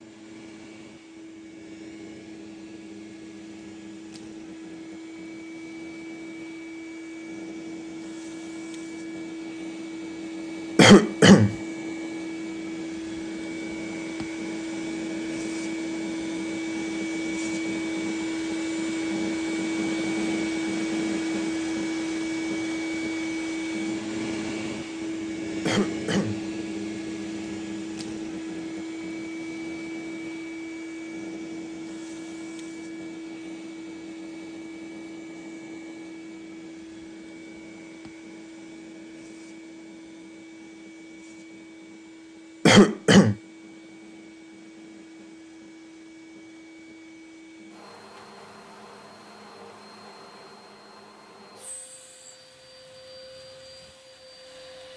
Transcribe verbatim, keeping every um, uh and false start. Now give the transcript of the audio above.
(no speech)